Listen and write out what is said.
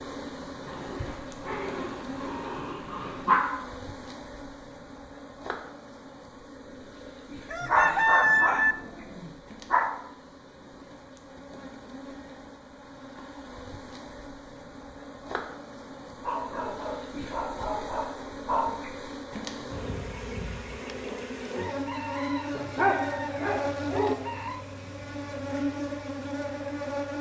(no speech)